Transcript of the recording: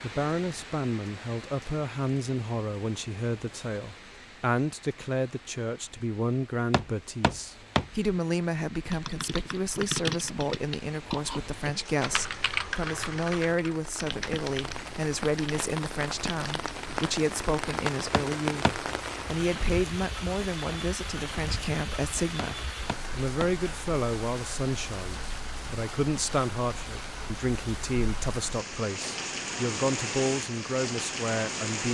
The Baroness Banmann held up her hands in horror when she heard the tale, and declared the church to be one grand bêtise. Peter Malema had become conspicuously serviceable in the intercourse with the French guests, from his familiarity with southern Italy and his readiness in the French tongue, which he had spoken in his early youth, and he had paid more than one visit to the French camp at Sigma. I'm a very good fellow while the sun shines, but I couldn't stand hardship and drinking tea in Tavistock Place. You have gone to balls in Grosvenor Square and been